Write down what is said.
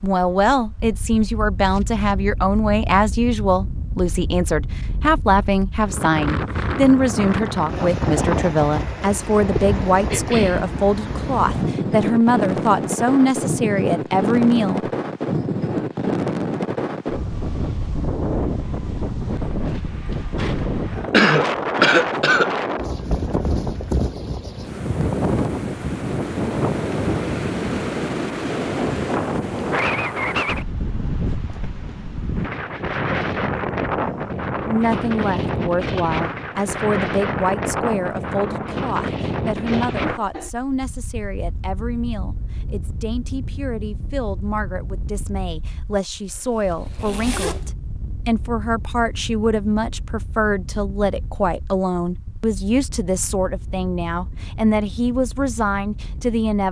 Well, it seems you are bound to have your own way as usual, Lucy answered, half laughing, half sighing, then resumed her talk with Mr. Travilla. As for the big white square of folded cloth that her mother thought so necessary at every meal, nothing left worthwhile. As for the big white square of folded cloth that her mother thought so necessary at every meal, its dainty purity filled Margaret with dismay, lest she soil or wrinkle it. And for her part, she would have much preferred to let it quite alone. He was used to this sort of thing now, and that he was resigned to the inevitable